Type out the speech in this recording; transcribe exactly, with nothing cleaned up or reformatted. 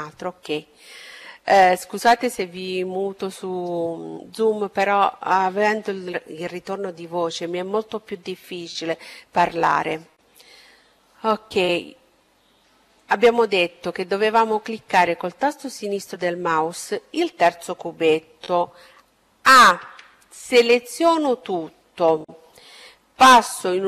altro, ok. Eh, scusate se vi muto su Zoom, però avendo il, il ritorno di voce mi è molto più difficile parlare. Ok, abbiamo detto che dovevamo cliccare col tasto sinistro del mouse il terzo cubetto. A, seleziono tutto, passo in